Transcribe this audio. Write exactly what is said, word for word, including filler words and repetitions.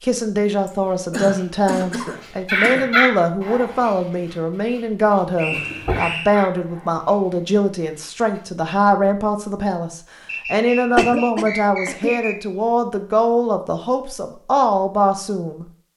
kissing Dejah Thoris a dozen times, and commanding Woola, who would have followed me, to remain and guard her, I bounded with my old agility and strength to the high ramparts of the palace, and in another moment I was headed toward the goal of the hopes of all Barsoom.